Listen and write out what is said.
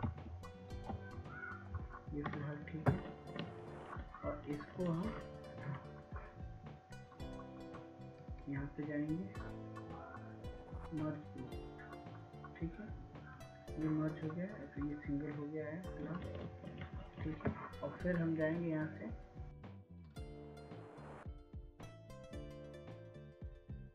ये फिलहाल ठीक है। और इसको हम यहाँ पे जाएंगे मर्ज, ठीक है, ये मर्ज हो गया है, तो ये सिंगल हो गया है फिलहाल, ठीक है। और फिर हम जाएंगे यहाँ से